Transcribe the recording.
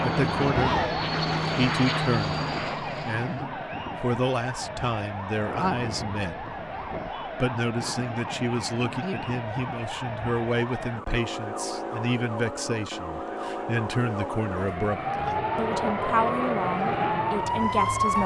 at the corner, Pitou turned, and for the last time their eyes met. But noticing that she was looking at him, he motioned her away with impatience and even vexation, and turned the corner abruptly. They returned prowling along, ate and guessed his